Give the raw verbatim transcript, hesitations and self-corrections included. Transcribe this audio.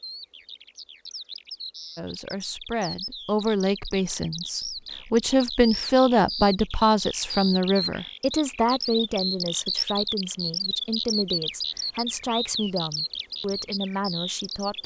are spread over lake basins, which have been filled up by deposits from the river. It is that very tenderness which frightens me, which intimidates, and strikes me dumb. Wit in a manner she thought